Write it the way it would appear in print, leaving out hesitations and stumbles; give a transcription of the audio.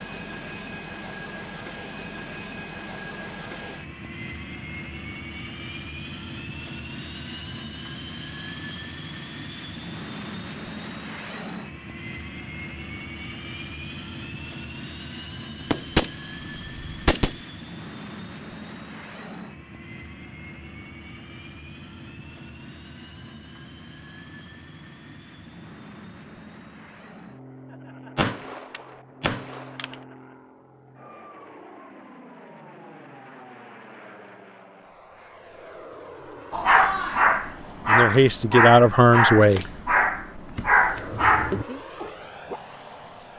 in their haste to get out of harm's way.